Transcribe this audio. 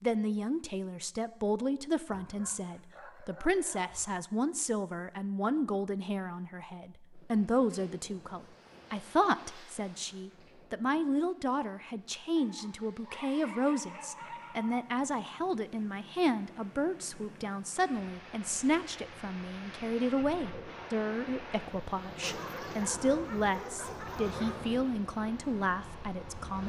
Then the young tailor stepped boldly to the front and said, "The princess has 1 silver and 1 golden hair on her head, and those are the 2 colors." "I thought," said she, "that my little daughter had changed into a bouquet of roses, and that as I held it in my hand, a bird swooped down suddenly and snatched it from me and carried it away." Sir Equipage. And still less did he feel inclined to laugh at its comic